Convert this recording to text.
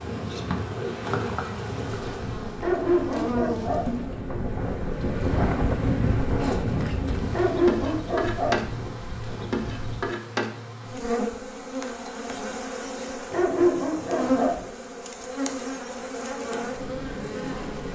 (no speech)